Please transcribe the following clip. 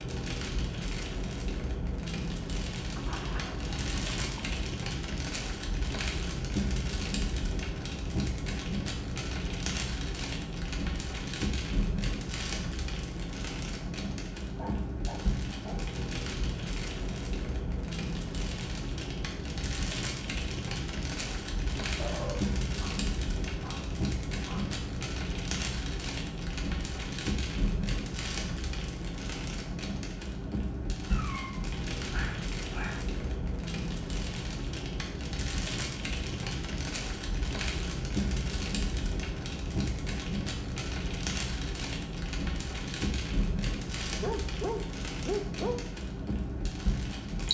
(no speech)